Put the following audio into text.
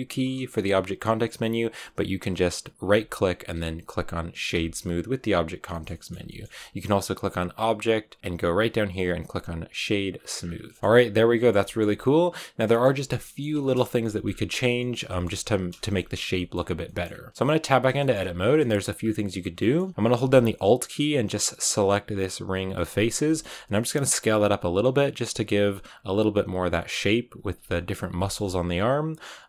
key for the object context menu, but you can just right click and then click on Shade Smooth with the object context menu. You can also click on Object and go right down here and click on Shade Smooth. All right, there we go. That's really cool. Now there are just a few little things that we could change just to make the shape look a bit better. So I'm going to tab back into edit mode, and there's a few things you could do. I'm going to hold down the Alt key and just select this ring of faces, and I'm just going to scale that up a little bit just to give a little bit more of that shape with the different muscles on the arm.